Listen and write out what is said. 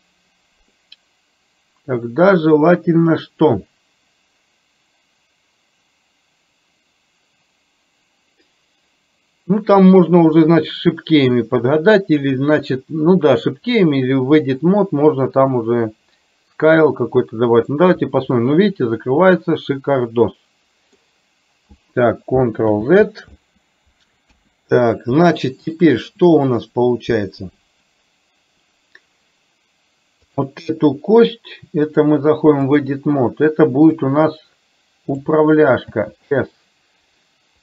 Тогда желательно что? Ну, там можно уже, значит, шипкеями подгадать, или, значит, ну да, шипкеями, или в Edit Mode можно там уже скайл какой-то давать. Ну, давайте посмотрим. Ну, видите, закрывается шикардос. Так, Ctrl-Z. Так, значит, теперь что у нас получается? Вот эту кость, это мы заходим в Edit Mode, это будет у нас управляшка S.